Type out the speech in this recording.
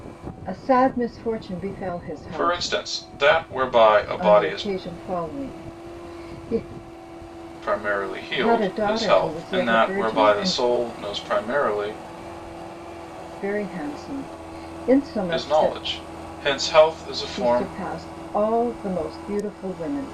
A sad misfortune befell his house. For instance, that whereby a body is primarily healed is health, and that whereby the soul knows primarily very handsome, is knowledge. Hence health is a form all the most beautiful women.